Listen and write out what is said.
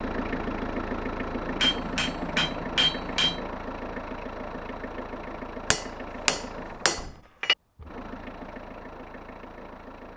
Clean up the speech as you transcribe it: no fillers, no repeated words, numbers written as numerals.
(no speech)